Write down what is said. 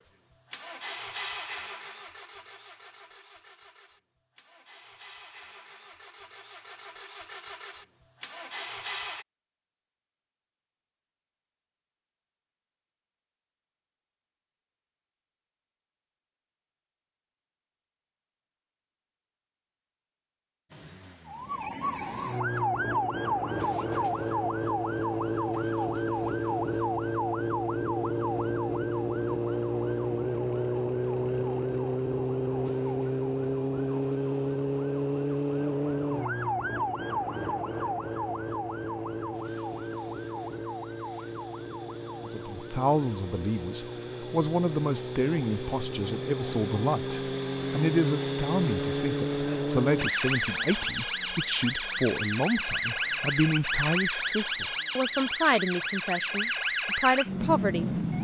Thousands of believers, was one of the most daring impostures that ever saw the light, and it is astounding to think that so late as 1780 it should, for a long time, have been entirely successful. There was some pride in the confession, the pride of poverty,